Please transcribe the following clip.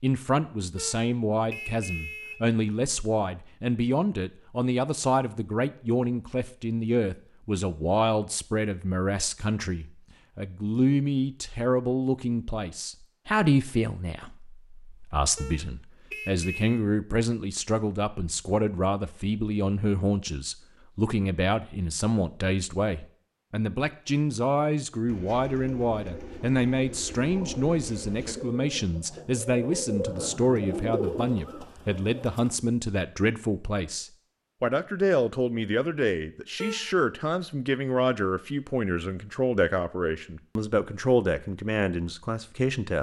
In front was the same wide chasm, only less wide, and beyond it, on the other side of the great yawning cleft in the earth, was a wild spread of morass country. A gloomy, terrible-looking place. "How do you feel now?" asked the bittern, as the kangaroo presently struggled up and squatted rather feebly on her haunches, looking about in a somewhat dazed way. And the black gin's eyes grew wider and wider, and they made strange noises and exclamations as they listened to the story of how the bunyip had led the huntsman to that dreadful place. "Why, Dr. Dale told me the other day that she's sure Tom's been giving Roger a few pointers on control deck operation." It was about control deck and command in his classification test.